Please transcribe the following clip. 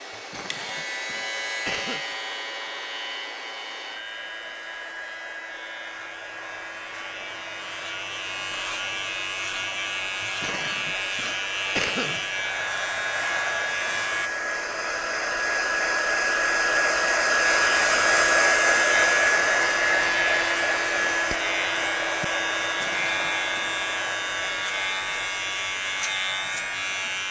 (no speech)